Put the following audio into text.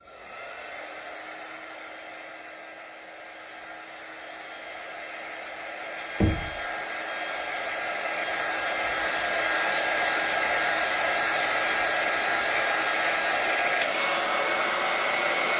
(no speech)